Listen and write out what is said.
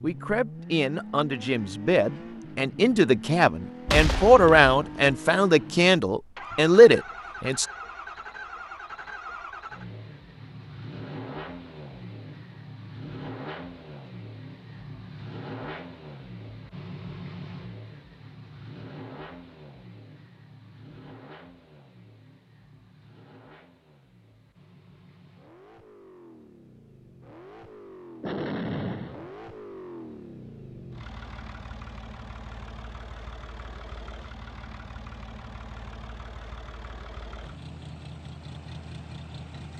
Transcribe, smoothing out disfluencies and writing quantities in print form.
We crept in under Jim's bed and into the cabin and poured around and found the candle and lit it and